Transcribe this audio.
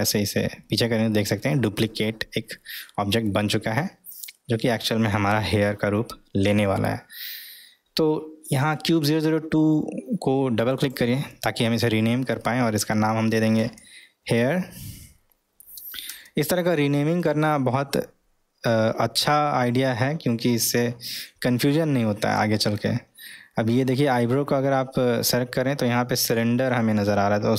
ऐसे इसे पीछे करने देख सकते हैं डुप्लीकेट एक ऑब्जेक्ट बन चुका है जो कि एक्चुअल में हमारा हेयर का रूप लेने वाला है। तो यहाँ क्यूब 002 को डबल क्लिक करिए ताकि हम इसे रीनेम कर पाएँ और इसका नाम हम दे देंगे हेयर। इस तरह का रीनेमिंग करना बहुत अच्छा आइडिया है क्योंकि इससे कन्फ्यूजन नहीं होता है आगे चल के। अब ये देखिए आईब्रो को अगर आप सेलेक्ट करें तो यहाँ पे सिलेंडर हमें नज़र आ रहा है, तो